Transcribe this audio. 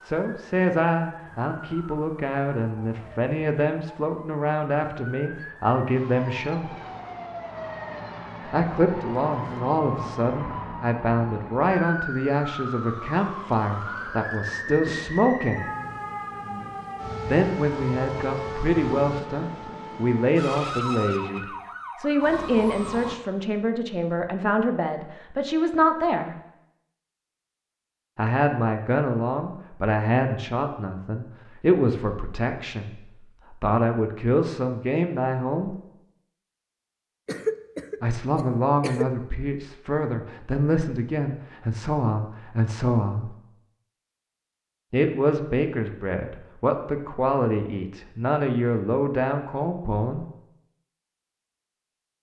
So says I'll keep a lookout, and if any of them's floating around after me, I'll give them a show. I clipped along, and all of a sudden, I bounded right onto the ashes of a campfire that was still smoking. Then when we had got pretty well stuffed, we laid off and laid. So he went in and searched from chamber to chamber and found her bed, but she was not there. I had my gun along, but I hadn't shot nothing. It was for protection. Thought I would kill some game nigh home. I slung along another piece further, then listened again, and so on, and so on. It was baker's bread, what the quality eat, none of your low-down corn pulling.